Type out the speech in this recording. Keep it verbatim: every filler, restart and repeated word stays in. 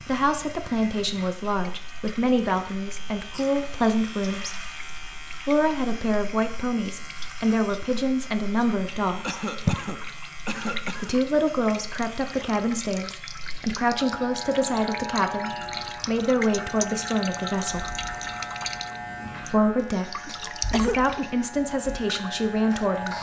The house at the plantation was large, with many balconies and cool, pleasant rooms. Flora had a pair of white ponies, and there were pigeons and a number of dogs. The two little girls crept up the cabin stairs, and crouching close to the side of the cabin, made their way toward the stern of the vessel. Forward deck, and without an instant's hesitation she ran toward him.